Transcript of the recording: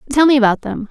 Tell me about them.